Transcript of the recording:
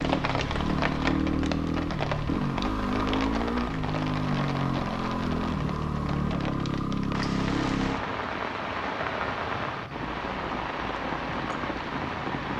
(no speech)